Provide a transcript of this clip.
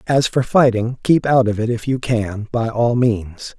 As for fighting, keep out of it if you can, by all means.